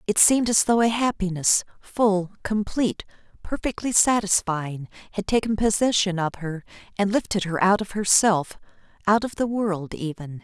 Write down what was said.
It seemed as though a happiness, full, complete, perfectly satisfying, had taken possession of her and lifted her out of herself, out of the world even,